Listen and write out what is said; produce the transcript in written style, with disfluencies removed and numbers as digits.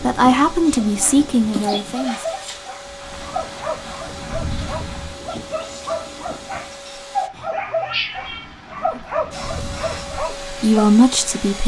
that I happen to be seeking the very things. You are much to be pitied.